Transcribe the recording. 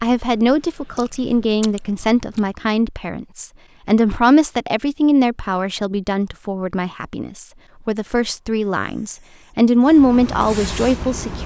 I have had no difficulty in gaining the consent of my kind parents, and am promised that everything in their power shall be done to forward my happiness," were the first 3 lines, and in one moment all was joyful security.